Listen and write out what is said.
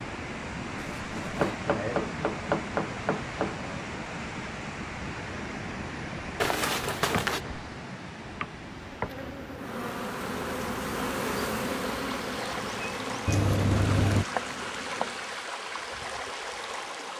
(no speech)